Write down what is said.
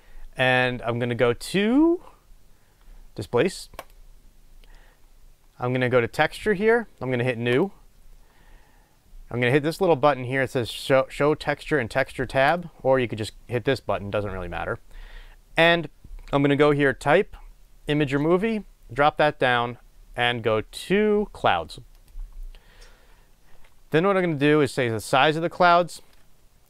And I'm going to go to Displace. I'm going to go to Texture here. I'm going to hit New. I'm going to hit this little button here. It says show Texture and Texture tab, or you could just hit this button, doesn't really matter. And I'm going to go here, Type, Image or Movie, drop that down, and go to Clouds. Then what I'm going to do is say the size of the clouds.